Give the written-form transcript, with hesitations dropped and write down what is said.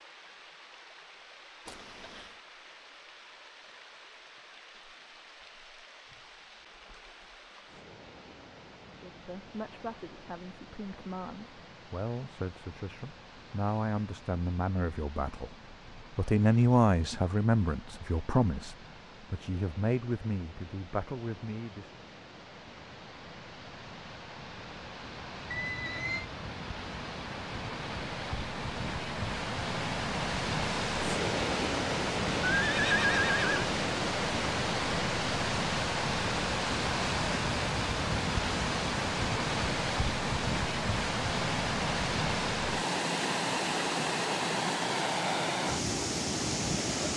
Much flattered at having supreme command. Well, said Sir Tristram, now I understand the manner of your battle, but in any wise have remembrance of your promise that ye have made with me to do battle with me this.